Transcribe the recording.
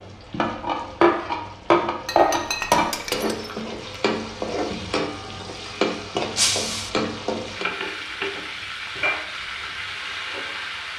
(no speech)